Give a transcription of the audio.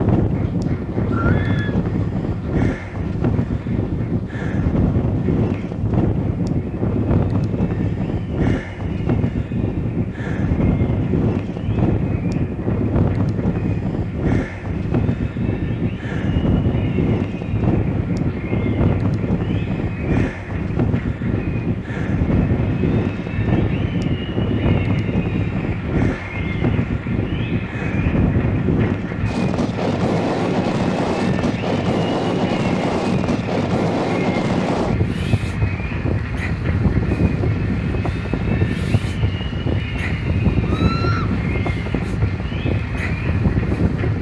(no speech)